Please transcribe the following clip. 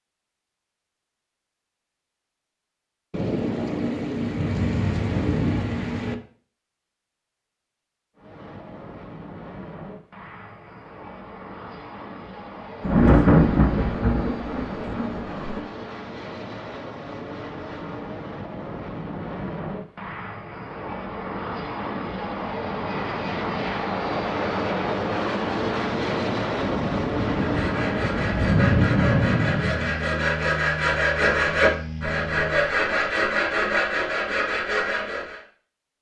(no speech)